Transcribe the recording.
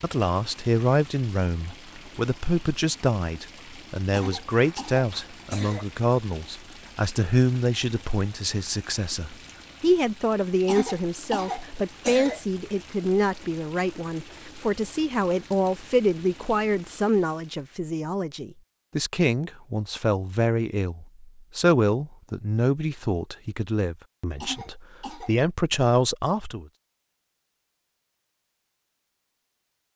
At last he arrived in Rome, where the Pope had just died, and there was great doubt among the cardinals as to whom they should appoint as his successor. He had thought of the answer himself, but fancied it could not be the right one, for to see how it all fitted required some knowledge of physiology. This king once fell very ill, so ill that nobody thought he could live. Mentioned the Emperor Charles afterwards